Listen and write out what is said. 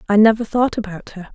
I never thought about her.